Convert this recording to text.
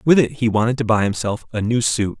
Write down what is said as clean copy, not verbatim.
With it, he wanted to buy himself a new suit.